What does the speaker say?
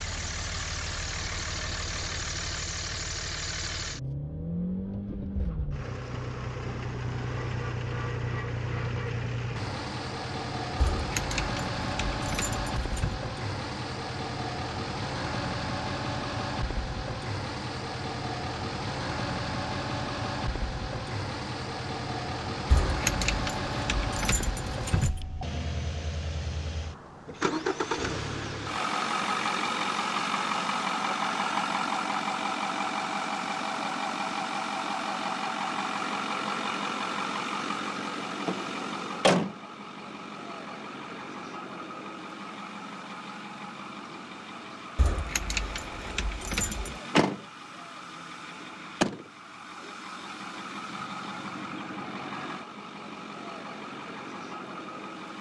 (no speech)